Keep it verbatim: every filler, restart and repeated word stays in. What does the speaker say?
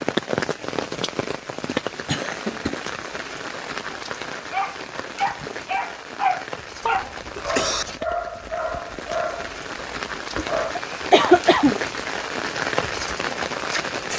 (no speech)